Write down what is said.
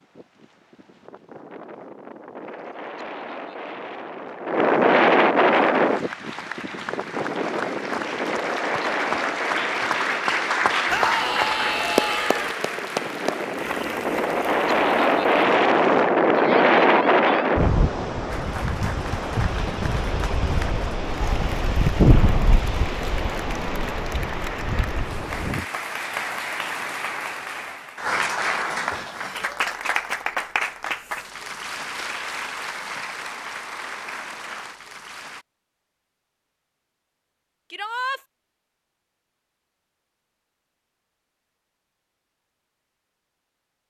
Get off!